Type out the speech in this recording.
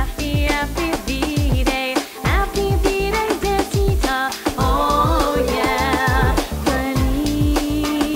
(no speech)